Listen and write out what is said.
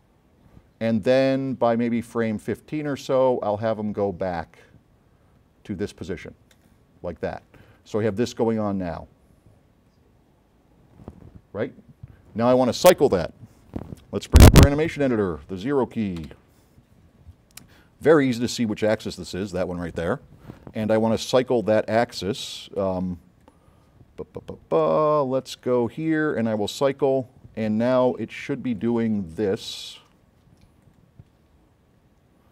And then by maybe frame 15 or so, I'll have them go back to this position, like that. So we have this going on now, right? Now I want to cycle that. Let's bring up our animation editor, the 0 key. Very easy to see which axis this is, that one right there. And I want to cycle that axis. Let's go here, and I will cycle, and now it should be doing this.